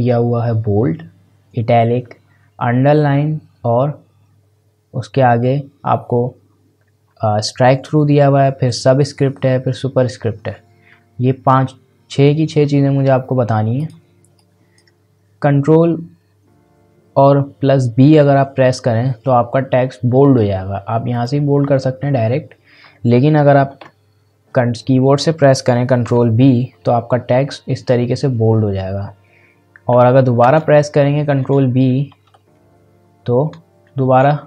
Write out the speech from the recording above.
किया हुआ है बोल्ड, इटैलिक, अंडरलाइन और उसके आगे आपको स्ट्राइक थ्रू दिया हुआ है, फिर सब स्क्रिप्ट है, फिर सुपर स्क्रिप्ट है। ये 6 की 6 चीज़ें मुझे आपको बतानी है। कंट्रोल और +B अगर आप प्रेस करें तो आपका टेक्स्ट बोल्ड हो जाएगा। आप यहाँ से बोल्ड कर सकते हैं डायरेक्ट, लेकिन अगर आप कीबोर्ड से प्रेस करें Ctrl+B तो आपका टेक्स्ट इस तरीके से बोल्ड हो जाएगा। और अगर दोबारा प्रेस करेंगे Ctrl+B तो दोबारा